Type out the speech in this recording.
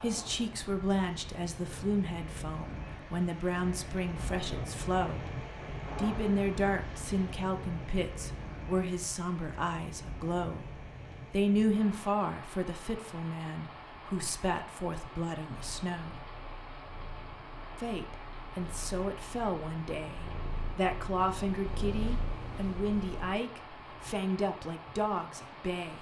His cheeks were blanched as the flumehead foam when the brown spring freshets flowed. Deep in their dark, sincalcon pits were his somber eyes aglow. They knew him far for the fitful man who spat forth blood on the snow. Fate, and so it fell one day, that claw-fingered Kitty and Windy Ike fanged up like dogs at bay.